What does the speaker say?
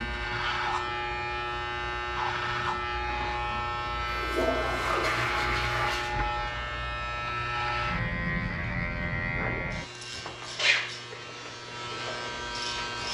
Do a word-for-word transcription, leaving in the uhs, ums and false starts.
(no speech)